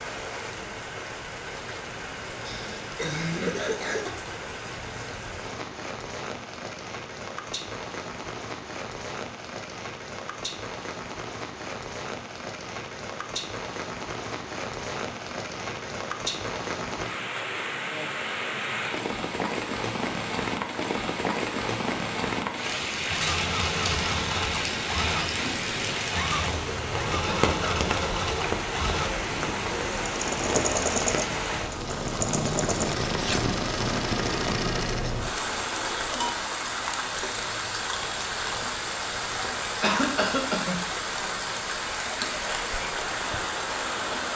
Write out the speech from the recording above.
(no speech)